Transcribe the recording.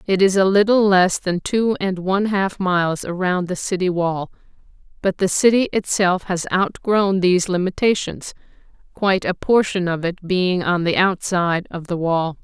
It is a little less than 2½ miles around the city wall, but the city itself has outgrown these limitations, quite a portion of it being on the outside of the wall.